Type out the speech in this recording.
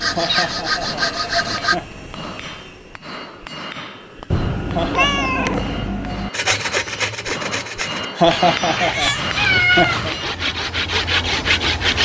(no speech)